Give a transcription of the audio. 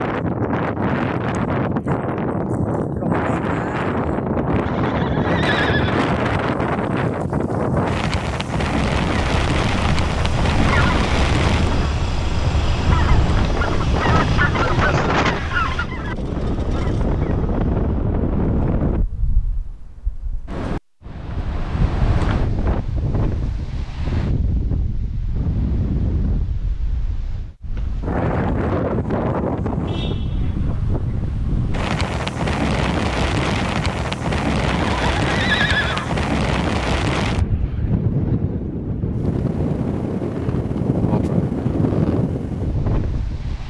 (no speech)